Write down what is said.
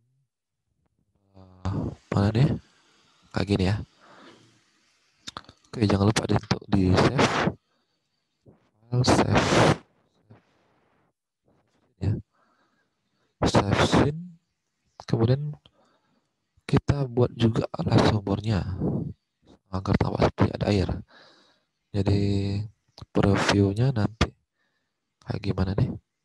Mana nih? Kayak gini ya. Oke, jangan lupa untuk di save. File save. Ya. Save scene. Kemudian kita buat juga alas sumbernya agar tampak seperti ada air. Jadi previewnya nanti kayak gimana nih?